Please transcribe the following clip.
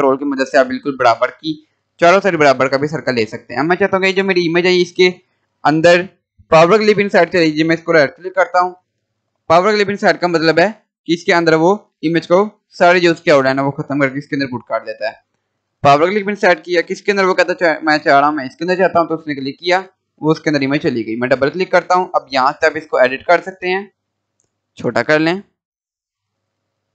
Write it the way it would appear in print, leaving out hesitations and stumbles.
Control की मदद से आप बिल्कुल बराबर की चारों साइड बराबर का भी सर्कल ले सकते हैं। अब मैं चाहता हूँ कि जो मेरी इमेज है इसके अंदर पावर ग्लिप इनसाइड चली जाए। मैं इसको राइट क्लिक करता हूँ। पावर ग्लिप इनसाइड का मतलब है कि इसके अंदर वो इमेज को सारी जो उसकी आउटलाइन है वो खत्म करके इसके अंदर पुट कर देता है। पावर क्लिक इनसाइड किया, किसके अंदर वो कहता है मैं चाह रहा हूँ मैं इसके अंदर चाहता हूँ, तो उसने क्लिक किया, वो उसके अंदर इमेज चली गई। मैं डबल क्लिक करता हूँ। अब यहाँ से आप इसको एडिट कर सकते हैं, छोटा कर लें।